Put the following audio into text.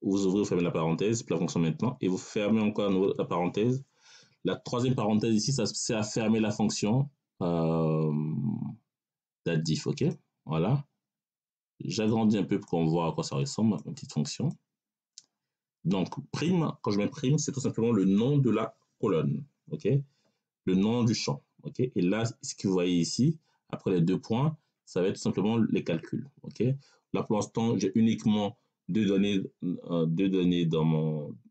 vous ouvrez, vous fermez la parenthèse, puis la fonction maintenant, et vous fermez encore à nouveau la parenthèse. La troisième parenthèse ici, ça sert à fermer la fonction datediff, ok? Voilà. J'agrandis un peu pour qu'on voit à quoi ça ressemble, une petite fonction. Donc, prime, quand je mets prime, c'est tout simplement le nom de la colonne, ok? Le nom du champ, ok? Et là, ce que vous voyez ici, après les 2 points, ça va être tout simplement les calculs, ok? Là, pour l'instant, j'ai uniquement deux données dans